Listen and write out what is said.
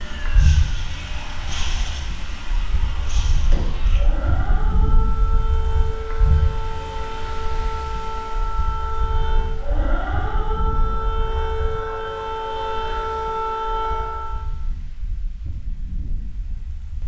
(no speech)